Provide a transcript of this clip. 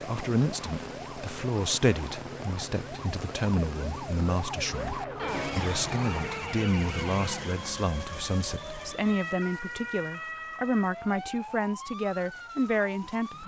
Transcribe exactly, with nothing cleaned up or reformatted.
After an instant, the floor steadied, and we stepped into the terminal room in the master's room, under a skylight dim with the last red slant of sunset. Any of them in particular? I remarked my two friends together and very intent upon